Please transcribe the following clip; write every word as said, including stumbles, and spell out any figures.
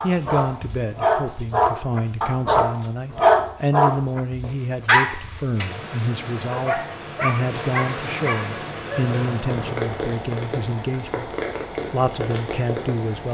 He had gone to bed hoping to find counsel in the night, and in the morning he had waked firm in his resolve, and had gone to shore in the intention of breaking his engagement. Lots of them can't do as well